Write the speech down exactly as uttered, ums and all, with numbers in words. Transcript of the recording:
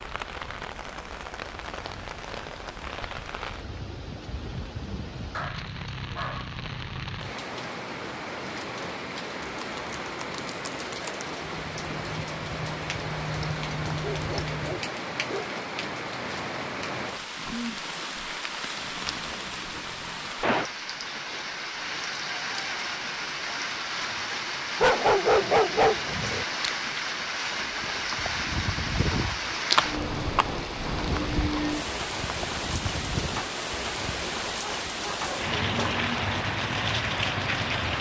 (no speech)